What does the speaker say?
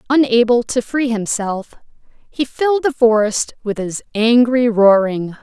Unable to free himself, he filled the forest with his angry roaring.